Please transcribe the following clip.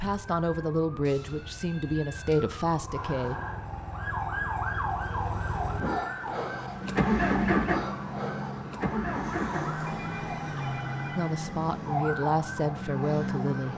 passed on over the little bridge, which seemed to be in a state of fast decay. On the spot where he had last said farewell to Lily.